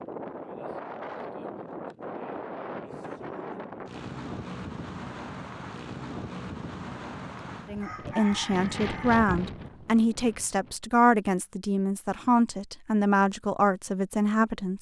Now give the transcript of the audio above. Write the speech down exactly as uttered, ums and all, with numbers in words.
Enchanted ground, and he takes steps to guard against the demons that haunt it and the magical arts of its inhabitants.